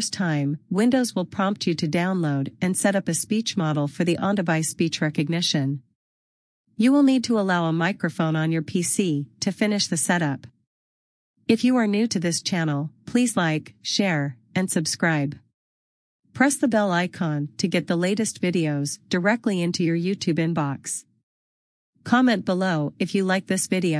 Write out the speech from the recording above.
first time, Windows will prompt you to download and set up a speech model for the on-device speech recognition. You will need to allow a microphone on your PC to finish the setup. If you are new to this channel, please like, share, and subscribe. Press the bell icon to get the latest videos directly into your YouTube inbox. Comment below if you like this video.